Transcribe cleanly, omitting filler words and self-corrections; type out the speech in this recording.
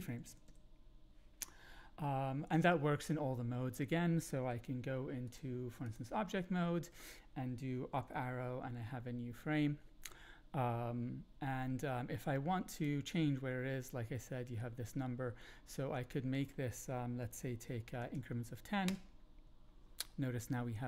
frames. And that works in all the modes again. So I can go into, for instance, object mode and do up arrow, and I have a new frame. If I want to change where it is, like I said, you have this number. So I could make this, let's say, take increments of 10. Notice now we have